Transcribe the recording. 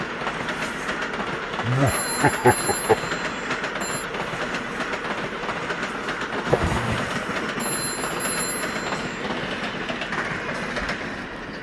(no speech)